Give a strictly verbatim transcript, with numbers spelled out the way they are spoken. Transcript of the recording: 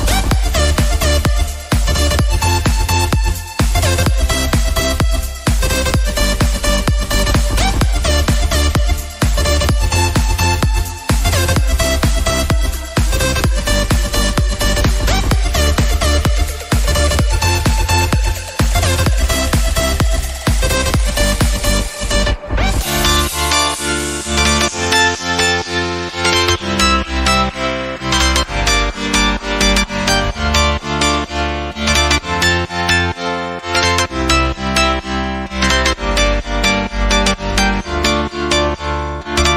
(no speech)